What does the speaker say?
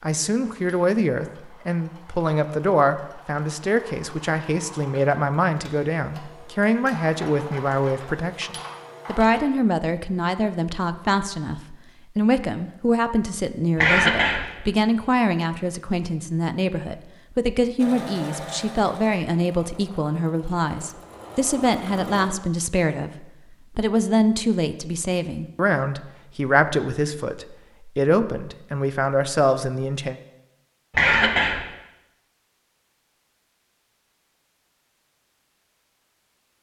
I soon cleared away the earth, and, pulling up the door, found a staircase which I hastily made up my mind to go down, carrying my hatchet with me by way of protection. The bride and her mother could neither of them talk fast enough, and Wickham, who happened to sit near Elizabeth, began inquiring after his acquaintance in that neighborhood, with a good-humored ease which she felt very unable to equal in her replies. This event had at last been despaired of, but it was then too late to be saving. Round, he rapped it with his foot. It opened, and we found ourselves in the enchanted...